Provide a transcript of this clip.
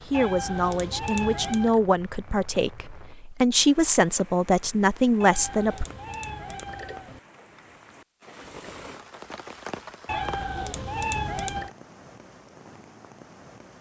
Here was knowledge in which no one could partake, and she was sensible that nothing less than a